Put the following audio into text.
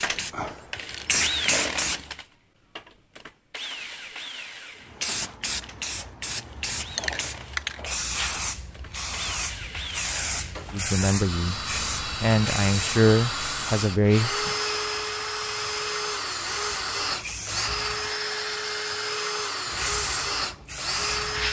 Remember you, and I am sure has a very